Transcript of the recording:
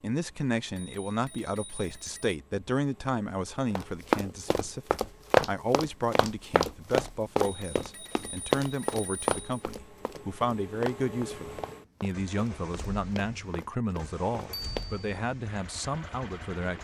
In this connection, it will not be out of place to state that during the time I was hunting for the Kansas Pacific, I always brought into camp the best buffalo heads and turned them over to the company, who found a very good use for them. Many of these young fellows were not naturally criminals at all, but they had to have some outlet for their activities.